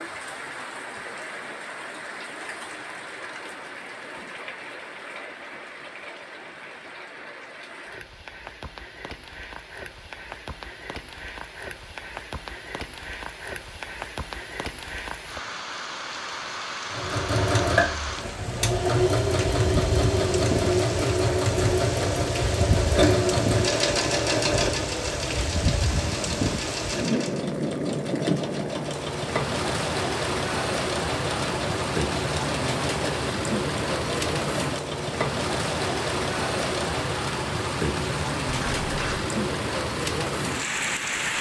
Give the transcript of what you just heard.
(no speech)